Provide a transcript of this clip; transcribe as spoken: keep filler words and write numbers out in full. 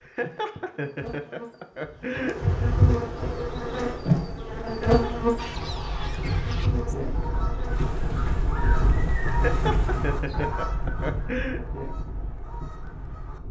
(no speech)